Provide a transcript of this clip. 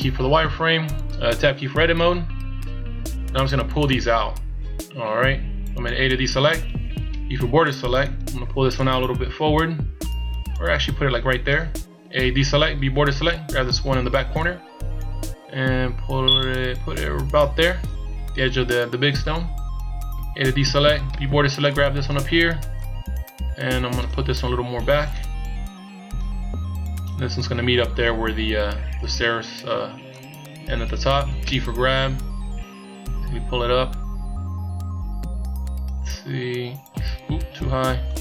key for the wireframe, tab key for edit mode. Now I'm just going to pull these out. Alright, I'm going to A to deselect, E for border select. I'm going to pull this one out a little bit forward, or actually put it like right there. A deselect, B border select, grab this one in the back corner, and put it about there, the edge of the big stone. A to deselect, B border select, grab this one up here, and I'm going to put this one a little more back. This one's going to meet up there where the stairs end at the top. G for grab. We pull it up. Let's see. Oop, too high.